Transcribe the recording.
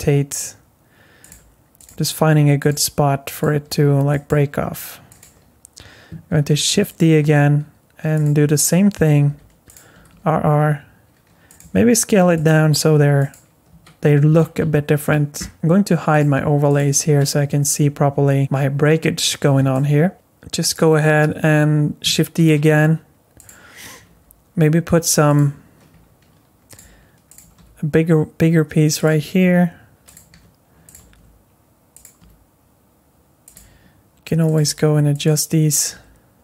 rotate, just finding a good spot for it to like break off. I'm going to Shift D again and do the same thing, RR. Maybe scale it down so they look a bit different. I'm going to hide my overlays here so I can see properly my breakage going on here. Just go ahead and Shift D again. Maybe put a bigger piece right here. You can always go and adjust these.